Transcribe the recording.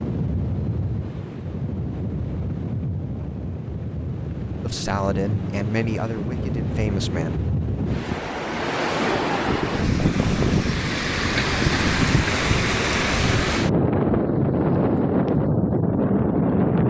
of Saladin and many other wicked and famous men.